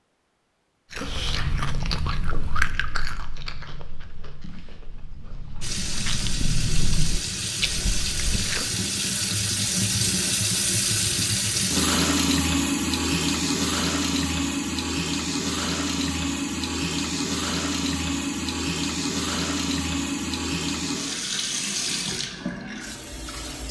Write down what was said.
(no speech)